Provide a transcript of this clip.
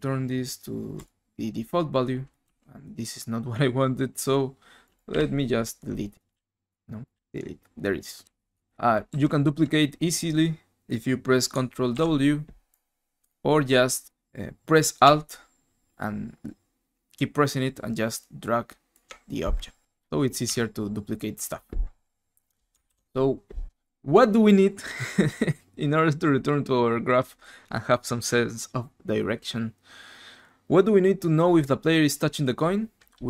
turn this to the default value, and this is not what I wanted, so let me just delete. No, delete. There it is. You can duplicate easily if you press Ctrl W, or just press Alt and keep pressing it and just drag the object. So it's easier to duplicate stuff. So what do we need in order to return to our graph and have some sense of direction? What do we need to know if the player is touching the coin?